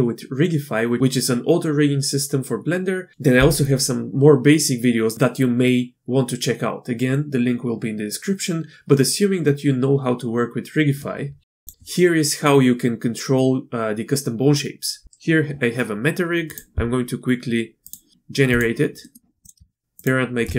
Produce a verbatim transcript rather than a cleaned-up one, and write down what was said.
with Rigify, which is an auto-rigging system for Blender. Then I also have some more basic videos that you may want to check out. Again, the link will be in the description, but assuming that you know how to work with Rigify, here is how you can control uh, the custom bone shapes. Here I have a meta rig. I'm going to quickly generate it, parent my